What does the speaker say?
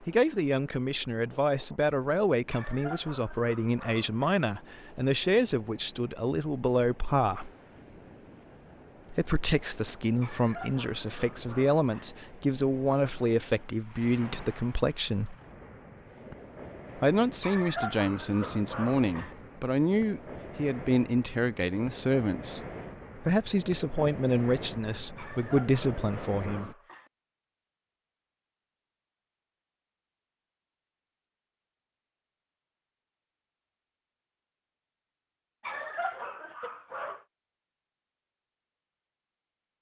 He gave the young commissioner advice about a railway company which was operating in Asia Minor, and the shares of which stood a little below par. It protects the skin from injurious effects of the elements, gives a wonderfully effective beauty to the complexion. I had not seen Mr. Jameson since morning, but I knew he had been interrogating the servants. Perhaps his disappointment and wretchedness were good discipline for him.